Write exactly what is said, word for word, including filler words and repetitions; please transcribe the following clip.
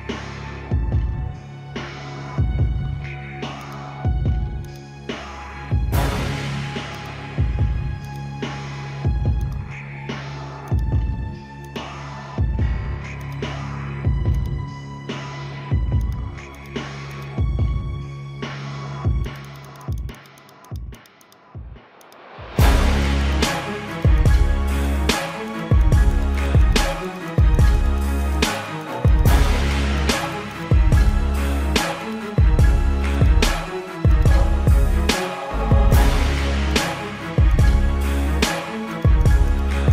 (no speech)